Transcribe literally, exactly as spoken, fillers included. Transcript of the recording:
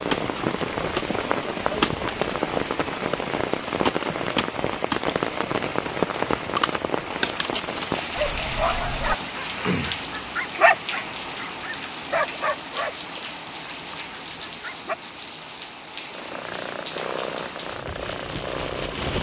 (no speech)